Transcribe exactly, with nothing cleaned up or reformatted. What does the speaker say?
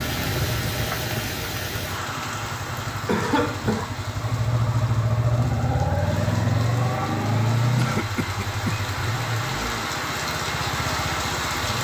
(no speech)